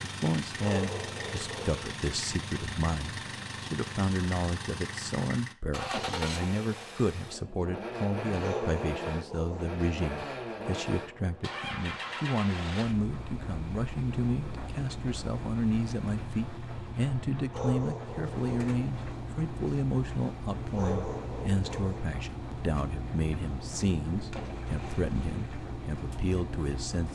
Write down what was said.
Florence had discovered this secret of mine. Should have found her knowledge of it so unbearable that I never could have supported all the other privations of the regime that she extracted from me. She wanted in one move to come rushing to me, to cast herself on her knees at my feet, and to declaim a carefully arranged, frightfully emotional outpouring as to her passion. Doubt have made him scenes, have threatened him, have appealed to his sense